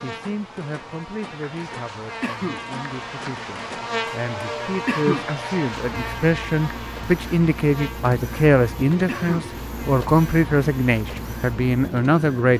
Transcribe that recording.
He seems to have completely recovered from his injured position, and his features assumed an expression which indicated either careless indifference or complete resignation. Had been another great